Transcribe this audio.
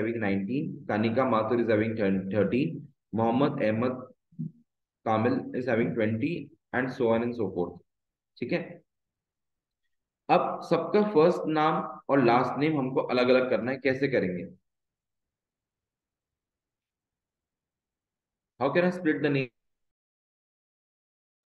having 19. Kanika Mathur is having 13. Mohammad Ahmed Kamil is having 20, and so on and so forth. ठीक है. अब सबका first नाम और लास्ट नेम हमको अलग अलग करना है. कैसे करेंगे? How can I split the name?